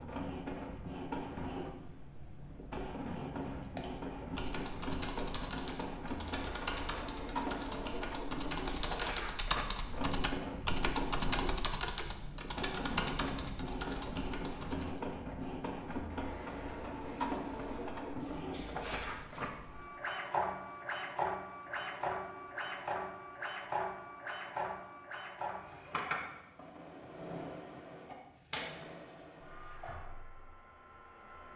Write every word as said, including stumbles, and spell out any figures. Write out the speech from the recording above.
(no speech)